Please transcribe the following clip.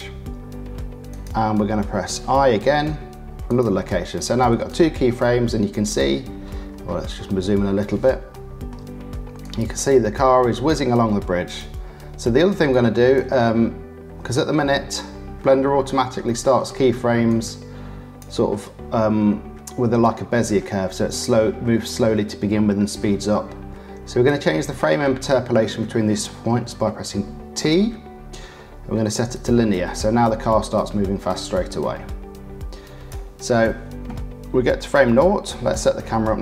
And we're going to press I again for another location. So now we've got 2 keyframes, and you can see, well, let's just zoom in a little bit. You can see the car is whizzing along the bridge. So the other thing we're going to do, because at the minute Blender automatically starts keyframes sort of with like a Bezier curve, so it moves slowly to begin with and speeds up. So we're going to change the frame interpolation between these points by pressing T. We're going to set it to linear, so now the car starts moving fast straight away. So we get to frame 0, let's set the camera up